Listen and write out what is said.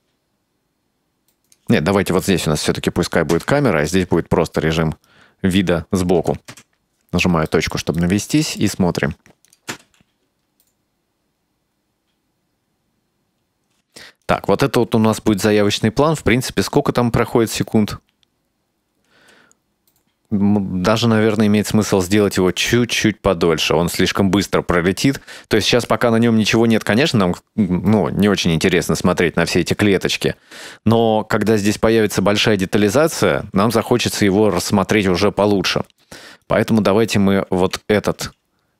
Нет, давайте вот здесь у нас все-таки пускай будет камера, а здесь будет просто режим вида сбоку. Нажимаю точку, чтобы навестись, и смотрим. Так, вот это вот у нас будет заявочный план. В принципе, сколько там проходит секунд? Даже, наверное, имеет смысл сделать его чуть-чуть подольше. Он слишком быстро пролетит. То есть сейчас, пока на нем ничего нет, конечно, нам не очень интересно смотреть на все эти клеточки. Но когда здесь появится большая детализация, нам захочется его рассмотреть уже получше. Поэтому давайте мы вот этот